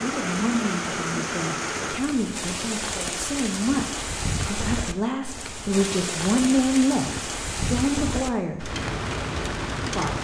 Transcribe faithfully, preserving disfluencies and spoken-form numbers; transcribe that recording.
What a moment for me to tell me thank you so much. Because at last, there was just one man left, John McGuire. Father.